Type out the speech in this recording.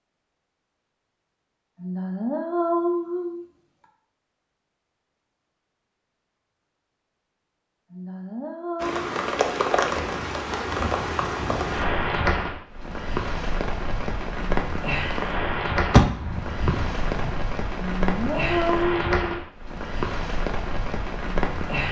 La la la. La la la.